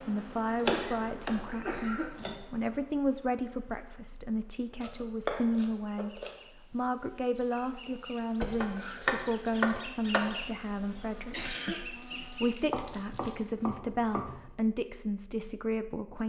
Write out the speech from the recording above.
and the fire was bright and crackling. When everything was ready for breakfast and the tea kettle was singing away, Margaret gave a last look around the room before going to summon Mr. Hale and Frederick. "We fixed that because of Mr. Bell and Dixon's disagreeable acquaintance,"